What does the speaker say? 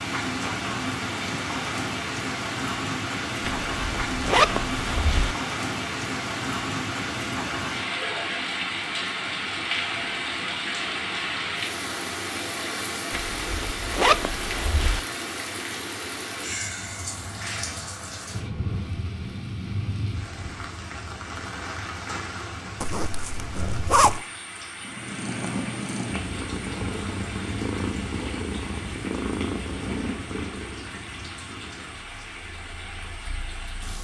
(no speech)